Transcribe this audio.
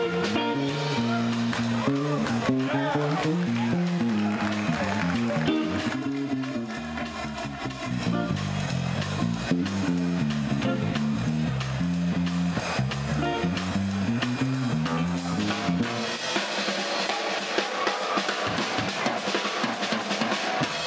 (no speech)